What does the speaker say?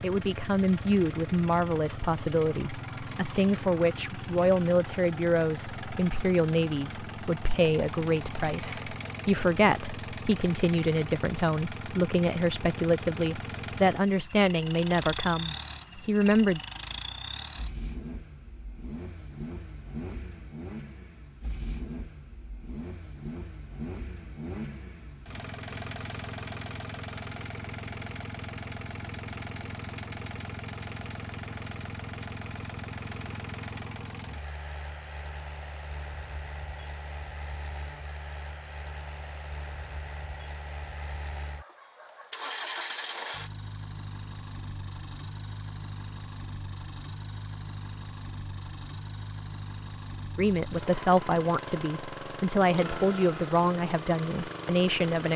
it would become imbued with marvelous possibility, a thing for which royal military bureaus, imperial navies, would pay a great price. You forget, he continued in a different tone, looking at her speculatively, that understanding may never come. He remembered agreement with the self I want to be, until I had told you of the wrong I have done you, a nation of an